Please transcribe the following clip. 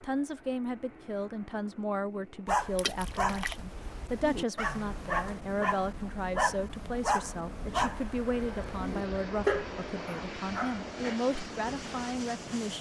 Tons of game had been killed, and tons more were to be killed after luncheon. The Duchess was not there, and Arabella contrived so to place herself that she could be waited upon by Lord Rufford, or could wait upon him. The most gratifying recognition